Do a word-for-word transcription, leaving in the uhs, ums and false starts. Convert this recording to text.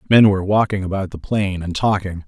Men were walking about the plain and talking.